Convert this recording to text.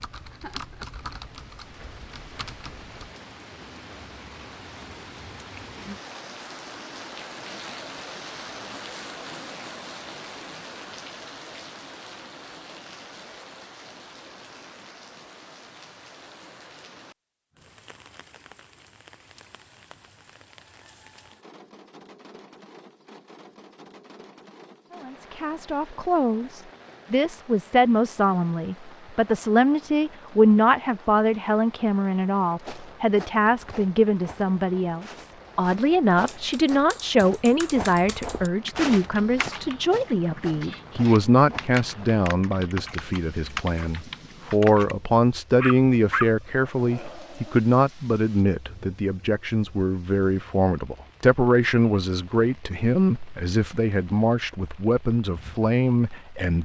Cast off clothes. This was said most solemnly, but the solemnity would not have bothered Helen Cameron at all had the task been given to somebody else. Oddly enough, she did not show any desire to urge the newcomers to join the Abbe. He was not cast down by this defeat of his plan, for upon studying the affair carefully, he could not but admit that the objections were very formidable. Separation was as great to him as if they had marched with weapons of flame and